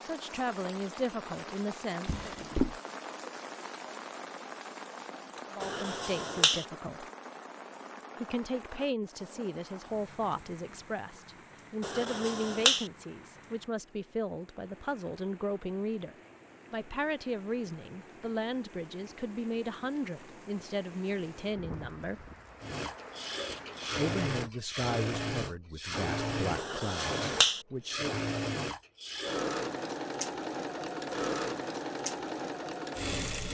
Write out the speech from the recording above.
Such traveling is difficult in the sense that Balkan States is difficult. He can take pains to see that his whole thought is expressed, instead of leaving vacancies, which must be filled by the puzzled and groping reader. By parity of reasoning, the land bridges could be made 100, instead of merely 10 in number. Overhead, the sky was covered with vast black clouds, which